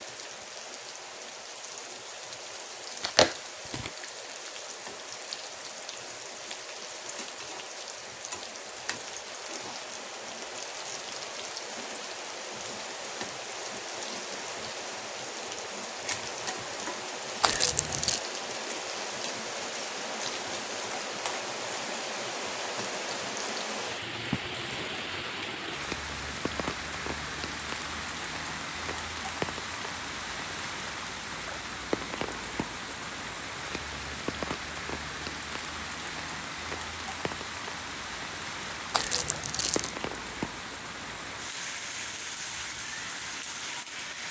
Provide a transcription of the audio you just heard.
(no speech)